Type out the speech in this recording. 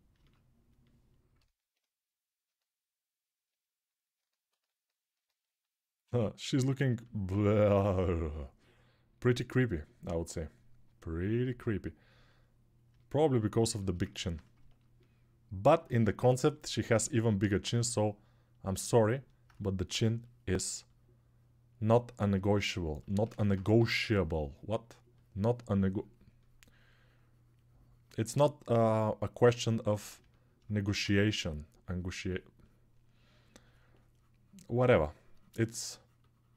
She's looking pretty creepy, I would say. Pretty creepy. Probably because of the big chin. But in the concept, she has even bigger chin, so I'm sorry, but the chin is not unnegotiable. Not unnegotiable. What? Not It's not a question of negotiation. Whatever. It's